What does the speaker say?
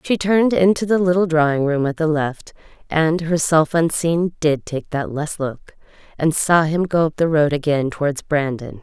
She turned into the little drawing room at the left, and, herself unseen, did take that last look, and saw him go up the road again towards Brandon.